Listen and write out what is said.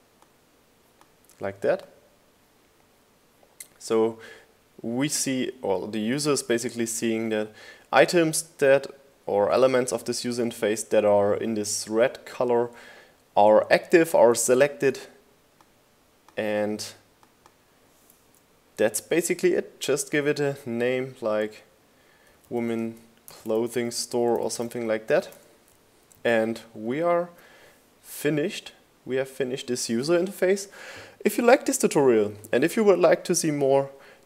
like that. So we see, or the user is basically seeing that items that, or elements of this user interface that are in this red color are active, are selected, and that's basically it. Just give it a name like women clothing store or something like that. And we are finished. We have finished this user interface. If you like this tutorial and if you would like to see more